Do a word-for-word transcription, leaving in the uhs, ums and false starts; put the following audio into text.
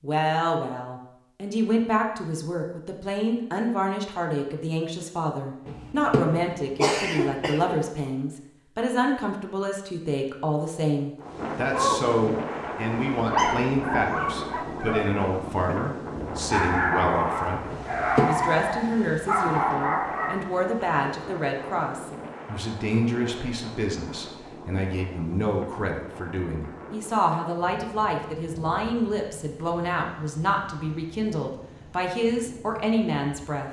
Well, well. And he went back to his work with the plain, unvarnished heartache of the anxious father, not romantic and pretty like the lover's pangs, but as uncomfortable as toothache all the same. That's so, and we want plain facts, put in an old farmer, sitting well up front. She was dressed in her nurse's uniform and wore the badge of the Red Cross. It was a dangerous piece of business, and I gave him no credit for doing it. He saw how the light of life that his lying lips had blown out was not to be rekindled by his or any man's breath.